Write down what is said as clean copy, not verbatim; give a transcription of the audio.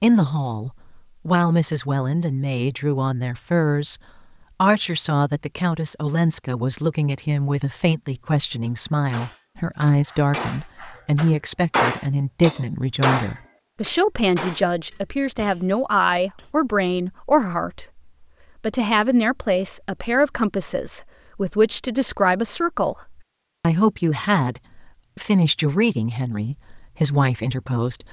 In the hall, while Mrs. Welland and May drew on their furs, Archer saw that the Countess Olenska was looking at him with a faintly questioning smile. Her eyes darkened, and he expected an indignant rejoinder. The chimpanzee judge appears to have no eye or brain or heart, but to have in their place a pair of compasses with which to describe a circle. I hope you had finished your reading, Henry, his wife interposed.